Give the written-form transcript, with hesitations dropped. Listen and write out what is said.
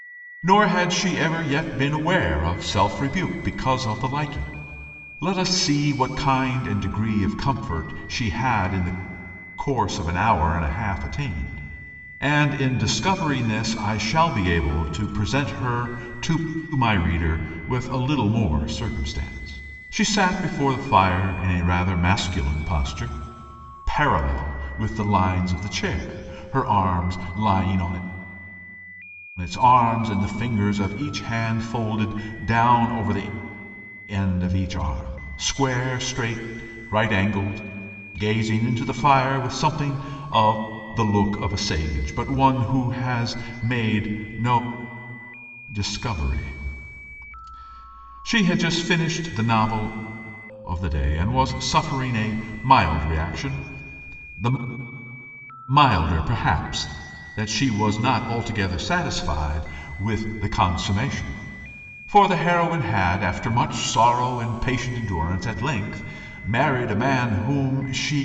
Nor had she ever yet been aware of self-rebuke because of the liking. Let us see what kind and degree of comfort she had in the course of an hour and a half attained. And in discovering this, I shall be able to present her to my reader with a little more circumstance. She sat before the fire in a rather masculine posture, parallel with the lines of the chair, her arms lying on its arms, and the fingers of each hand folded down over the end of each arm, square, straight, right-angled, gazing into the fire with something of the look of a sage, but one who has made no discovery. She had just finished the novel of the day, and was suffering a mild reaction, the milder, perhaps, that she was not altogether satisfied with the consummation. For the heroine had, after much sorrow and patient endurance, at length married a man whom she